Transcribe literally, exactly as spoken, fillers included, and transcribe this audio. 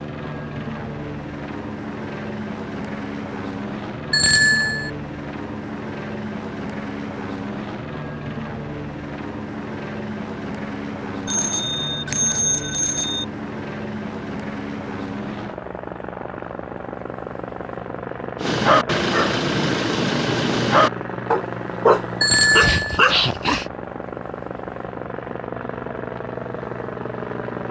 (no speech)